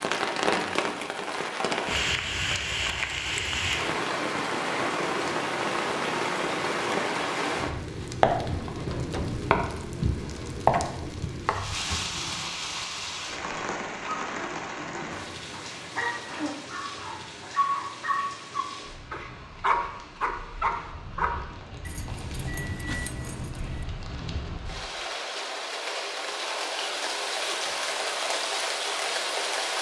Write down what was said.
(no speech)